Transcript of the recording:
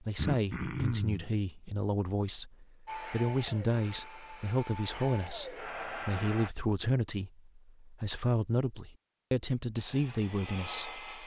They say, continued he in a lowered voice, that in recent days the health of His Holiness, may he live through eternity, has failed notably. I attempted to deceive thee, worthiness,